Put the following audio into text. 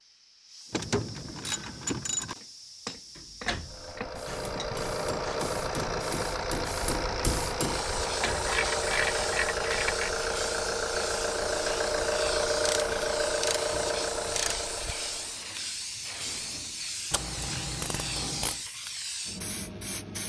(no speech)